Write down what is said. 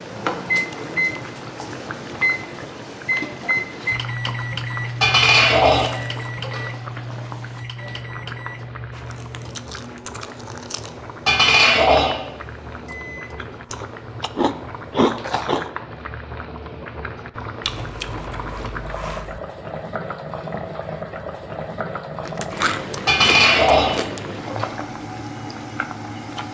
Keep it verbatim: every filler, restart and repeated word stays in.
(no speech)